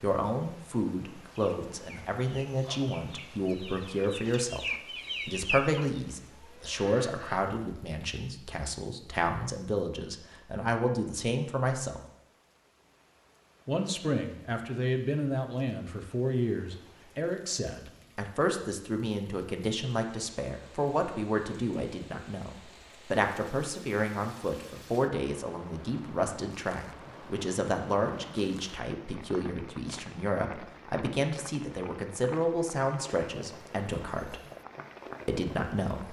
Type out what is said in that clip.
Your own food, clothes, and everything that you want, you will procure for yourself. It is perfectly easy. The shores are crowded with mansions, castles, towns, and villages, and I will do the same for myself. One spring, after they had been in that land for 4 years, Eric said, "At first this threw me into a condition like despair, for what we were to do I did not know. But after persevering on foot for 4 days along the deep rusted track, which is of that large gauge type peculiar to Eastern Europe, I began to see that there were considerable sound stretches, and took heart. I did not know